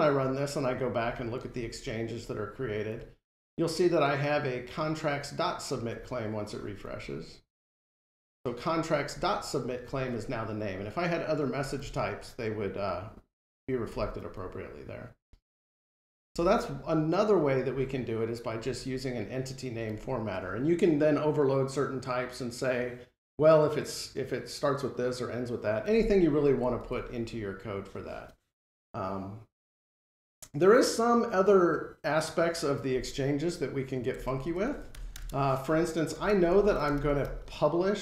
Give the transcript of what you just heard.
I run this and I go back and look at the exchanges that are created, you'll see that I have a contracts.submit claim once it refreshes. So contracts.submit claim is now the name. And if I had other message types, they would be reflected appropriately there. So that's another way that we can do it, is by just using an entity name formatter. And you can then overload certain types and say, well, if it starts with this or ends with that, anything you really want to put into your code for that. There is some other aspects of the exchanges that we can get funky with. For instance, I know that I'm going to publish